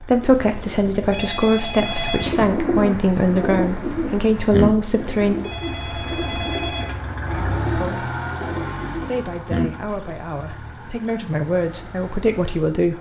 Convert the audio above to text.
Then Fouquet descended about a score of steps which sank, winding underground, and came to a long subterranean... Day by day, hour by hour. Take note of my words. I will predict what he will do.